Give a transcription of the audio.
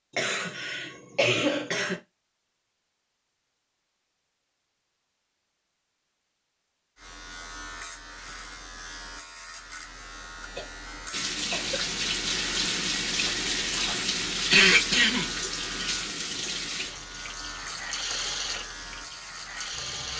(no speech)